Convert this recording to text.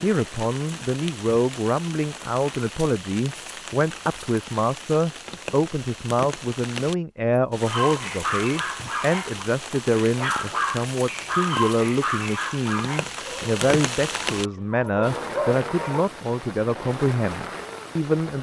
Hereupon the Negro, grumbling out an apology, went up to his master, opened his mouth with a knowing air of a horse jockey, and adjusted therein a somewhat singular-looking machine in a very dexterous manner that I could not altogether comprehend. Even in